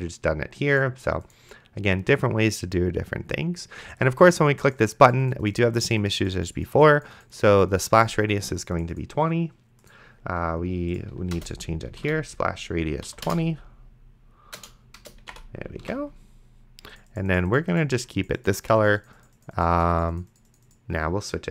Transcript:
just done it here. So again, different ways to do different things. And of course, when we click this button, we do have the same issues as before. So the splash radius is going to be 20. We need to change it here, splash radius 20. There we go. And then we're going to just keep it this color. Now we'll switch it.